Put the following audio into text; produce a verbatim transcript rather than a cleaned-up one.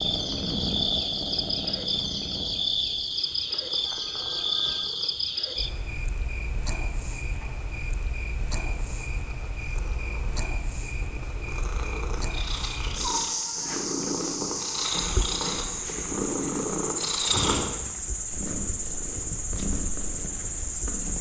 (no speech)